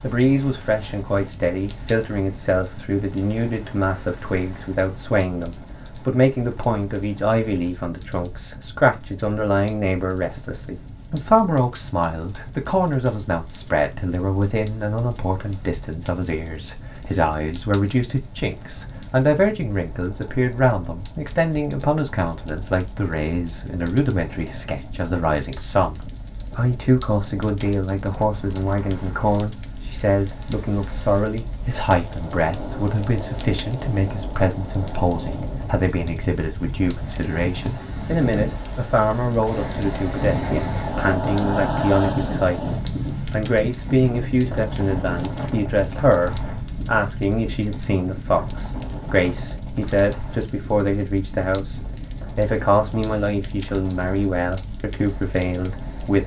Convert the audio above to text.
The breeze was fresh and quite steady, filtering itself through the denuded mass of twigs without swaying them, but making the point of each ivy leaf on the trunks scratch its underlying neighbour restlessly. And Farmer Oak smiled, the corners of his mouth spread till they were within an unimportant distance of his ears. His eyes were reduced to chinks, and diverging wrinkles appeared round them, extending upon his countenance like the rays in a rudimentary sketch of the rising sun. "I too cost a good deal like the horses and wagons and corn," she said, looking up sorrowfully. His height and breadth would have been sufficient to make his presence imposing, had they been exhibited with due consideration. In a minute a farmer rode up to the two pedestrians, panting with acteonic excitement, and Grace, being a few steps in advance, he addressed her, asking if she had seen the fox. "Grace," he said, just before they had reached the house, "if it costs me my life you shall marry well," Mr. Cooper prevailed, with